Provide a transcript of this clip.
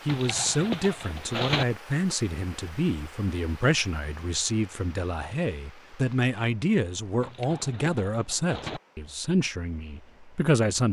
He was so different to what I had fancied him to be from the impression I had received from De la Haye that my ideas were altogether upset, censuring me because I